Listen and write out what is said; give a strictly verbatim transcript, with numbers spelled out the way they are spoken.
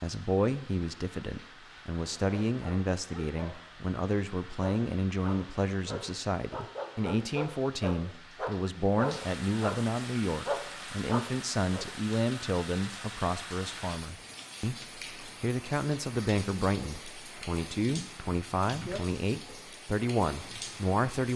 As a boy, he was diffident, and was studying and investigating when others were playing and enjoying the pleasures of society. In eighteen fourteen, he was born at New Lebanon, New York, an infant son to Elam Tilden, a prosperous farmer. Here the countenance of the banker brightened. twenty-two, twenty-five, twenty-eight, thirty-one. Noir thirty-one.